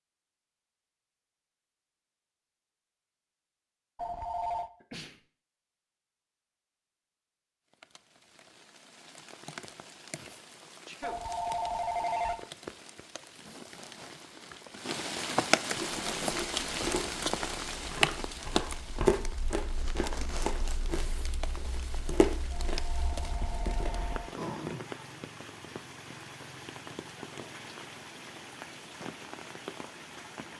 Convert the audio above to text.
(no speech)